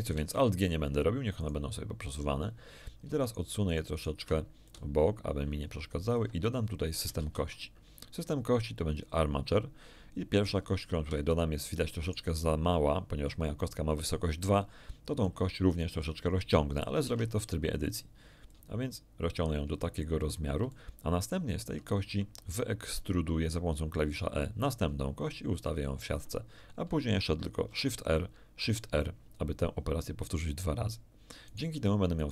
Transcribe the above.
Więc Alt G nie będę robił, niech one będą sobie poprzesuwane. I teraz odsunę je troszeczkę w bok, aby mi nie przeszkadzały i dodam tutaj system kości. System kości to będzie armature i pierwsza kość, którą tutaj dodam, jest widać troszeczkę za mała, ponieważ moja kostka ma wysokość 2, to tą kość również troszeczkę rozciągnę, ale zrobię to w trybie edycji. A więc rozciągnę ją do takiego rozmiaru, a następnie z tej kości wyekstruduję za pomocą klawisza E następną kość i ustawię ją w siatce, a później jeszcze tylko Shift R, aby tę operację powtórzyć 2 razy. Dzięki temu będę miał